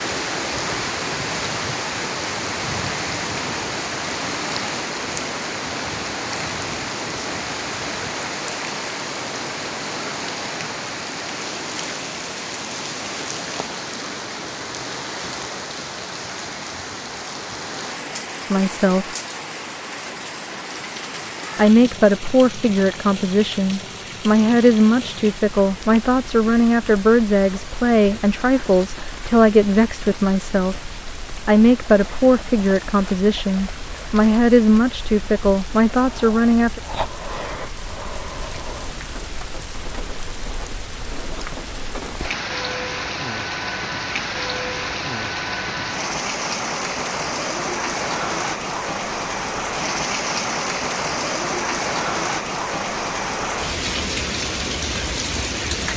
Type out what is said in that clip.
Myself. I make but a poor figure at composition. My head is much too fickle. My thoughts are running after birds' eggs, play, and trifles, till I get vexed with myself. I make but a poor figure at composition. My head is much too fickle. My thoughts are running after...